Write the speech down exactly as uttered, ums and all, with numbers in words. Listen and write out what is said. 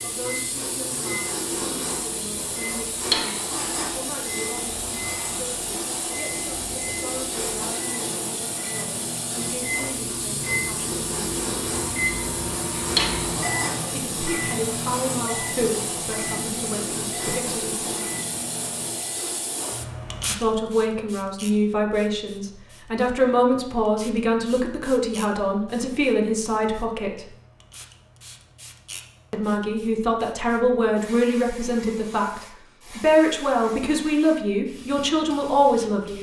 The thought of waking roused new vibrations, and after a moment's pause he began to look at the coat he had on and to feel in his side pocket. Maggie, who thought that terrible word really represented the fact, "Bear it well, because we love you, your children will always love you."